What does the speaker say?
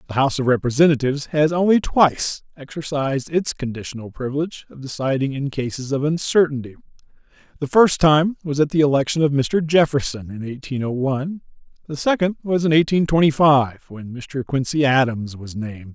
The House of Representatives has only twice exercised its conditional privilege of deciding in cases of uncertainty. The first time was at the election of Mr. Jefferson in 1801. The second was in 1825, when Mr. Quincy Adams was named.